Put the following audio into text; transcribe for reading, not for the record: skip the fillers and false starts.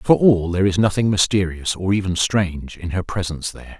For all, there is nothing mysterious or even strange in her presence there.